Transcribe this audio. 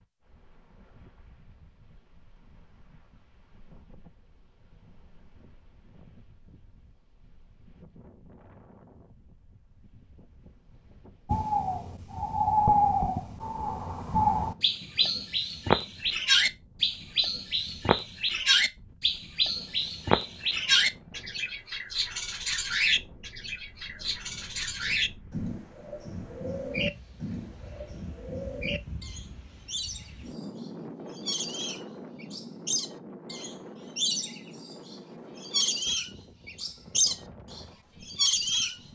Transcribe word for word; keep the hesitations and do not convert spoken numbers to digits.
(no speech)